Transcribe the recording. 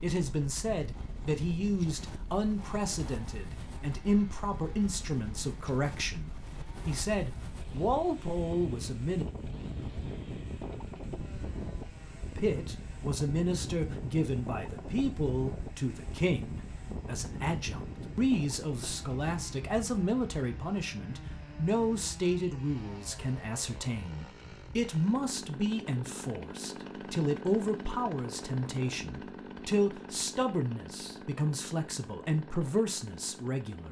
It has been said that he used unprecedented and improper instruments of correction. He said Walpole was Pitt was a minister given by the people to the king as an adjunct. Degrees of scholastic as a military punishment, no stated rules can ascertain. It must be enforced till it overpowers temptation, till stubbornness becomes flexible and perverseness regular.